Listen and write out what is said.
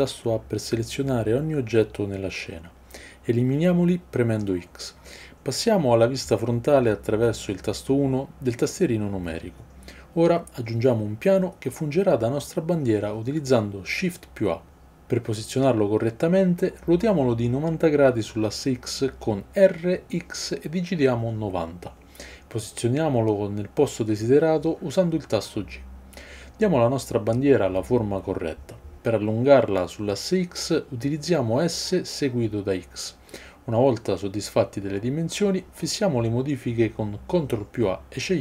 tasto A per selezionare ogni oggetto nella scena. Eliminiamoli premendo X. Passiamo alla vista frontale attraverso il tasto 1 del tastierino numerico. Ora aggiungiamo un piano che fungerà da nostra bandiera utilizzando Shift più A. Per posizionarlo correttamente, ruotiamolo di 90 gradi sull'asse X con R, X e digitiamo 90. Posizioniamolo nel posto desiderato usando il tasto G. Diamo alla nostra bandiera la forma corretta. Per allungarla sull'asse X utilizziamo S seguito da X. Una volta soddisfatti delle dimensioni, fissiamo le modifiche con CTRL più A e scegliamo